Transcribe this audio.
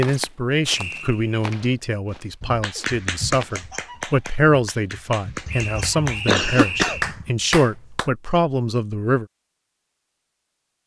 In Inspiration, could we know in detail what these pilots did and suffered, what perils they defied, and how some of them perished? In short, what problems of the river